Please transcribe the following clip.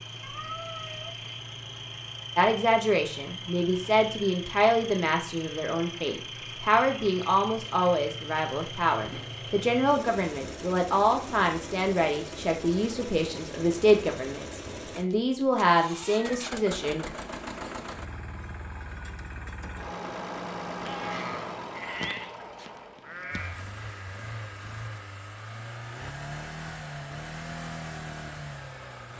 That exaggeration may be said to be entirely the masters of their own fate, power being almost always the rival of power. The general government will at all times stand ready to check the usurpations of the state governments, and these will have the same disposition